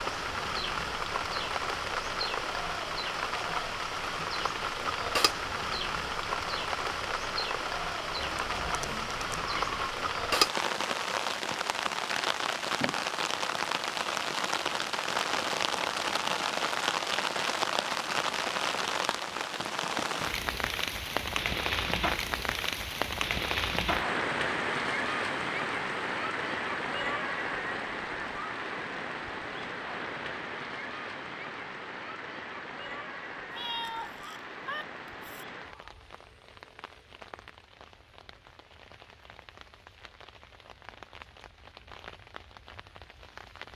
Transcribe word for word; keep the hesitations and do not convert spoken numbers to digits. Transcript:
(no speech)